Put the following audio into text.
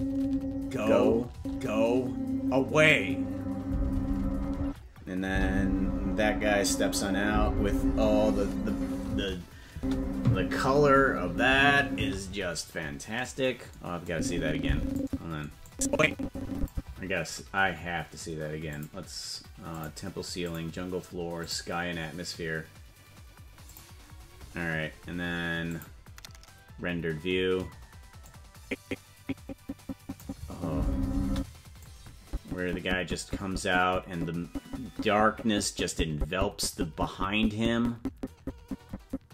Go away. And then that guy steps on out with all the color of that is just fantastic. Oh, I've got to see that again. Hold on. Wait. I guess I have to see that again. Let's temple ceiling, jungle floor, sky and atmosphere. All right, and then rendered view. Oh, where the guy just comes out and the darkness just envelops the behind him.